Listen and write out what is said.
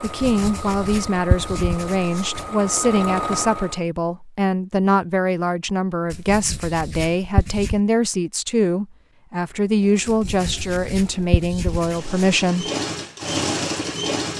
The king, while these matters were being arranged, was sitting at the supper table, and the not very large number of guests for that day had taken their seats too, after the usual gesture intimating the royal permission.